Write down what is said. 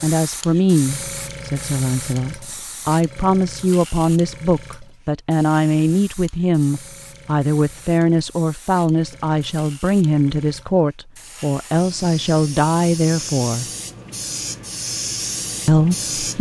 "And as for me," said Sir Launcelot, "I promise you upon this book that an I may meet with him, either with fairness or foulness, I shall bring him to this court, or else I shall die therefore." Else